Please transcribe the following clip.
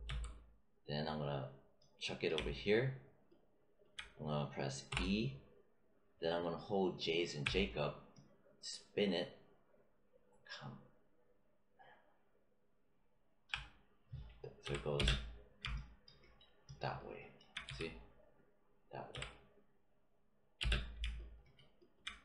Then I'm gonna chuck it over here. I'm gonna press E. Then I'm gonna hold J as in Jacob, spin it. Come. So it goes that way. See? That way.